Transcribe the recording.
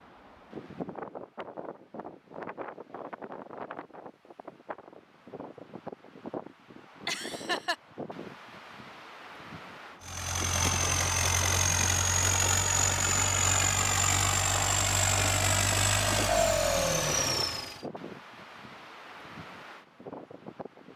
(no speech)